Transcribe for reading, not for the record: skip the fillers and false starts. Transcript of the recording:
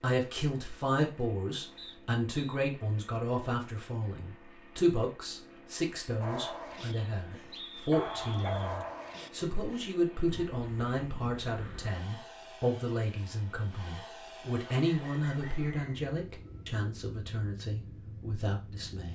I have killed 5 boars, and 2 great ones got off after falling, 2 bucks, 6 stones, and a hare, 14 in all. Suppose you had put it on 9 parts out of 10 of the ladies in company. Would any one have appeared angelic? Chance of eternity without dismay.